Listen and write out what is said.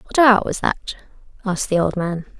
"What hour was that?" asked the old man.